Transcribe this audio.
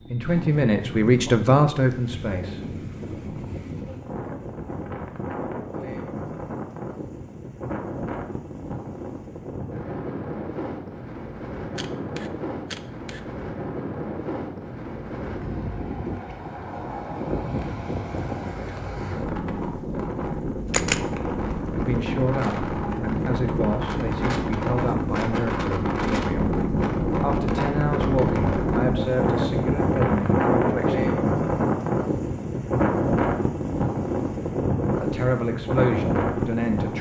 In 20 minutes we reached a vast open space. We've been shored up, and as it was, they seemed to be held up by a miracle of equilibrium. After 10 hours walking, I observed a singular reflection. A terrible explosion put an end to